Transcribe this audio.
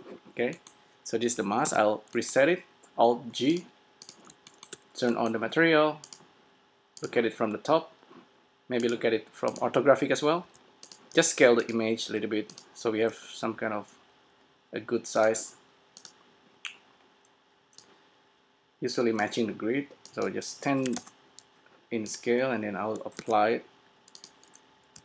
Okay, so this is the mask. I'll reset it. Alt G, turn on the material, look at it from the top, maybe look at it from orthographic as well. Just scale the image a little bit so we have some kind of a good size. Usually matching the grid, so just 10 in scale, and then I'll apply it.